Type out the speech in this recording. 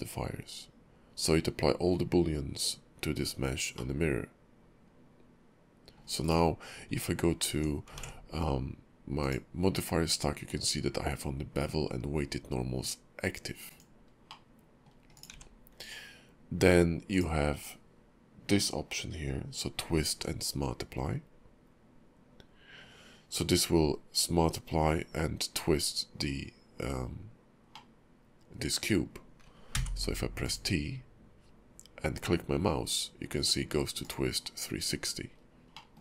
the fires. So it applies all the booleans to this mesh and the mirror. So now if I go to my modifier stack, you can see that I have only bevel and weighted normals active. Then you have this option here, so twist and smart apply. So this will smart apply and twist the this cube. So if I press T and click my mouse, you can see it goes to twist 360.